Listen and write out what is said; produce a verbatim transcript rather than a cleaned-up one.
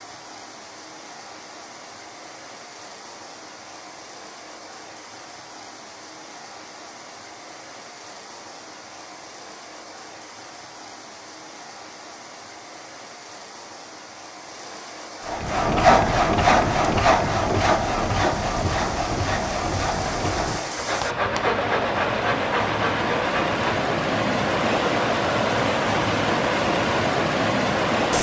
(no speech)